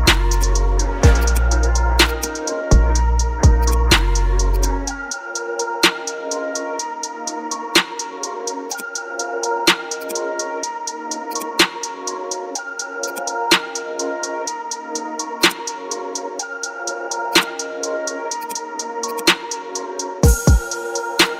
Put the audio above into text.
(no speech)